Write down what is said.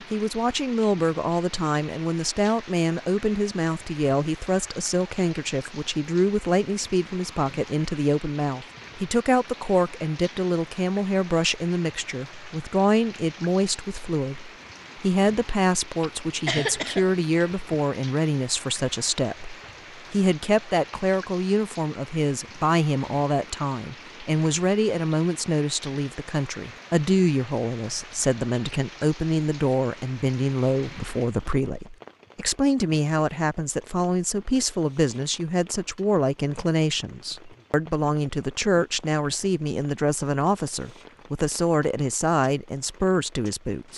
He was watching Milburgh all the time, and when the stout man opened his mouth to yell, he thrust a silk handkerchief, which he drew with lightning speed from his pocket, into the open mouth. He took out the cork and dipped a little camel-hair brush in the mixture, withdrawing it moist with fluid. He had the passports which he had secured a year before in readiness for such a step. He had kept that clerical uniform of his by him all that time, and was ready at a moment's notice to leave the country. "Adieu, your holiness," said the mendicant, opening the door and bending low before the prelate. "Explain to me how it happens that following so peaceful a business you had such warlike inclinations. A lord belonging to the church now received me in the dress of an officer, with a sword at his side and spurs to his boots.